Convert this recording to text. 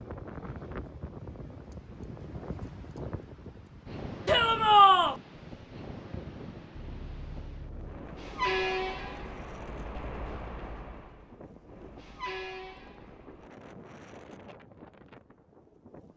Kill 'em all!